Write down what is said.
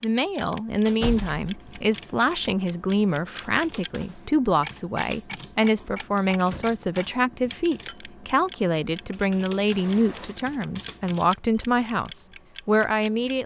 The male, in the meantime, is flashing his gleamer frantically 2 blocks away, and is performing all sorts of attractive feats calculated to bring the lady newt to terms, and walked into my house, where I immediately